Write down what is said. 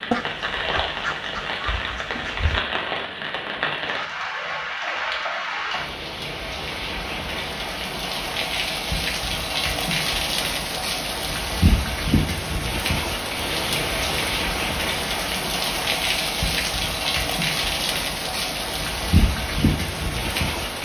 (no speech)